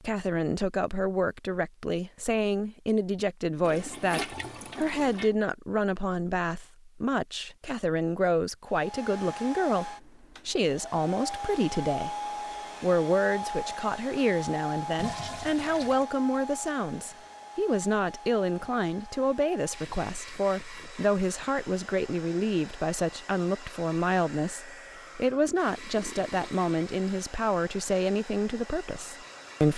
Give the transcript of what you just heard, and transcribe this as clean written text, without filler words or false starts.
Catherine took up her work directly, saying in a dejected voice that her head did not run upon Bath much. Catherine grows quite a good-looking girl. She is almost pretty today, were words which caught her ears now and then, and how welcome were the sounds. He was not ill-inclined to obey this request, for, though his heart was greatly relieved by such unlooked-for mildness, it was not just at that moment in his power to say anything to the purpose. In